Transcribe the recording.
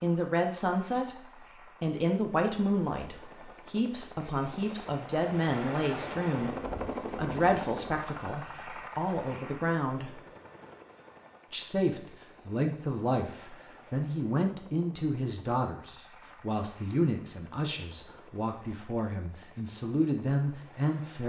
In the red sunset, and in the white moonlight, heaps upon heaps of dead men lay strewn, a dreadful spectacle, all over the ground. Vouchsafed length of life, then he went in to his daughters, whilst the eunuchs and ushers walked before him, and saluted them and farewelled them.